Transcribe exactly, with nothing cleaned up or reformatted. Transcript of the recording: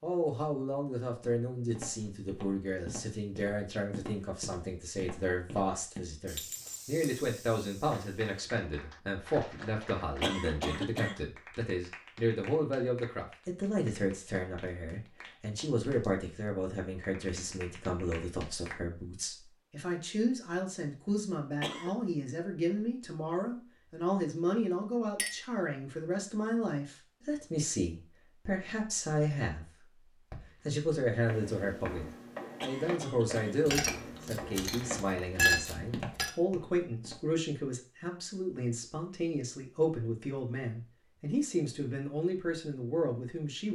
Oh, how long that afternoon did seem to the poor girl, sitting there and trying to think of something to say to their vast visitor. Nearly twenty thousand pounds had been expended, and Fogg left the hull and dungeon to the captain, that is, near the whole value of the craft. It delighted her to turn up her hair, and she was very particular about having her dresses made to come below the tops of her boots. If I choose, I'll send Kuzma back all he has ever given me tomorrow, and all his money, and I'll go out charring for the rest of my life. Let me see. Perhaps I have. And she put her hand into her pocket. I don't suppose I do, said Katie, smiling at her side. Whole acquaintance, Grushenka was absolutely and spontaneously open with the old man, and he seems to have been the only person in the world with whom she